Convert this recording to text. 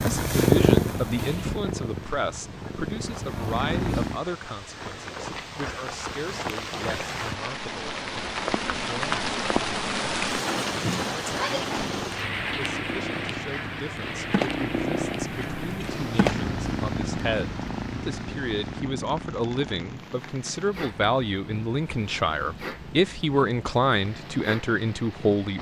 This vision of the influence of the press produces a variety of other consequences which are scarcely less remarkable. It is sufficient to show the difference which exists between the two nations on this head. At this period, he was offered a living of considerable value in Lincolnshire, if he were inclined to enter into holy